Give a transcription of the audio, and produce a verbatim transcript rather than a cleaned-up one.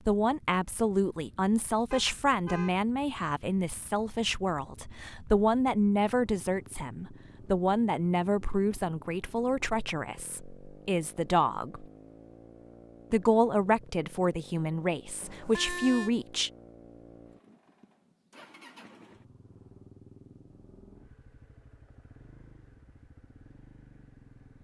The one absolutely unselfish friend a man may have in this selfish world. The one that never deserts him. The one that never proves ungrateful or treacherous. Is the dog. The goal erected for the human race, which few reach.